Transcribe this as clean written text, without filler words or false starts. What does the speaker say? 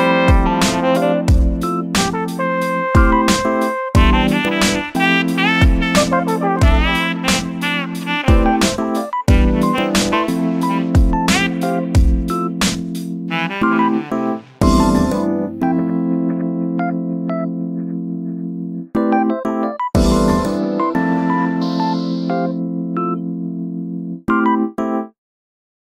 (no speech)